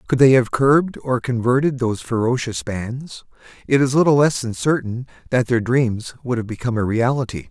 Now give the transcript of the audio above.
Could they have curbed or converted those ferocious bands? It is little less than certain that their dreams would have become a reality.